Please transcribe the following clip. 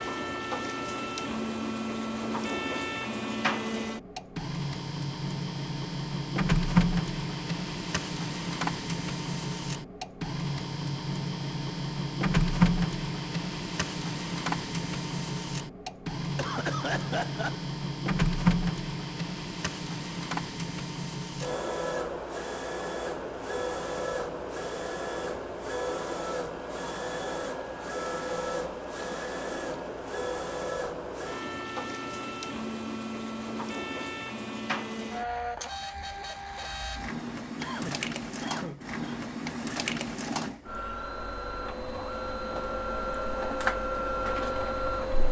(no speech)